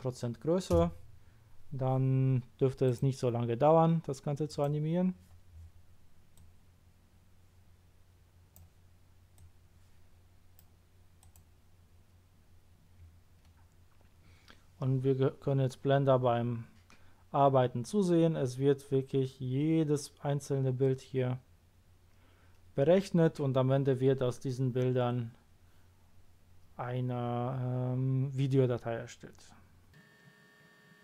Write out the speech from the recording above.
1% größer. Dann dürfte es nicht so lange dauern, das Ganze zu animieren. Und wir können jetzt Blender beim Arbeiten zusehen. Es wird wirklich jedes einzelne Bild hier berechnet und am Ende wird aus diesen Bildern eine Videodatei erstellt.